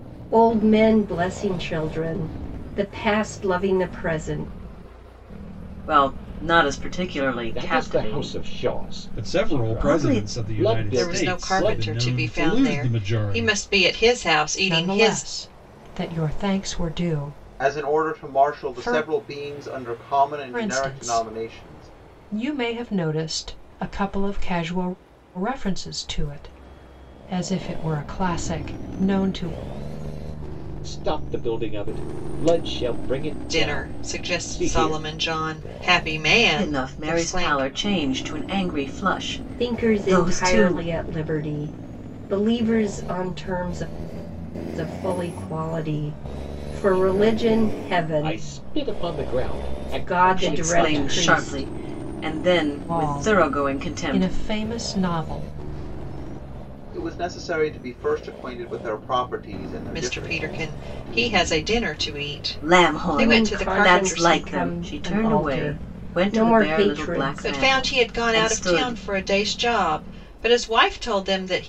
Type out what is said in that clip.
Old men blessing children, the past loving the present. Well, not as particularly captivating. That was the House of Shaws. But several presidents of the United States. There was no carpenter to be found there. He must be at his house eating his... that your thanks were due. As an order to marshal the several beings under common and generic denominations. You may have noticed a couple of casual references to it, as if it were a classic known to... Stop the building of it. Blood shall bring it dinner, down. Suggested Solomon John. Happy man. Enough, Mary's pallor changed to an angry flush. Thinkers entirely at liberty. Believers on terms of full equality. For religion, heaven. I spit upon the ground. God the direct priest. Sharply, and then with thoroughgoing contempt. In a famous novel. It was necessary to be first acquainted with their properties and their Mr. Peterkin, he has a dinner to eat. Lamb-horn. They went to the carpenter's. That's like them. She turned away, went to the bare little black man, but found he had gone out of town for a day's job. But his wife told them that